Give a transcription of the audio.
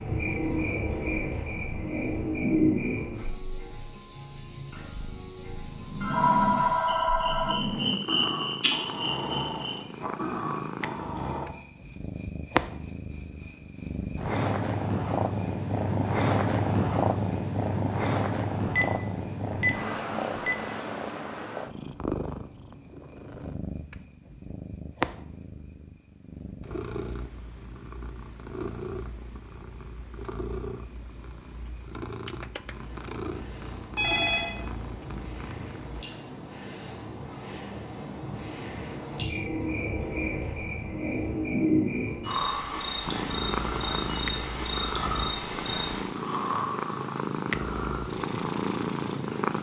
(no speech)